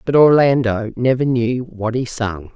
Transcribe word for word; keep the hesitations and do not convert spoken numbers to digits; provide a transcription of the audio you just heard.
But Orlando never knew what he sung.